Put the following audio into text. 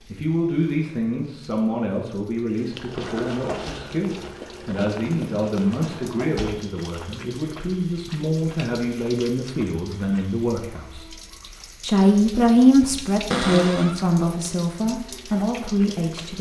If you will do these things, someone else will be released to perform what is skilled. And as these are the most agreeable to the worker, it would please us more to have you labour in the fields than in the workhouse. Shaykh Ibrahim spread the table in front of a sofa, and all three ate together.